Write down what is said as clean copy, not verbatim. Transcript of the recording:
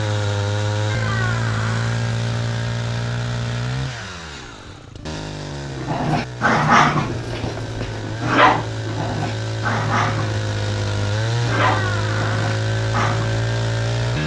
(no speech)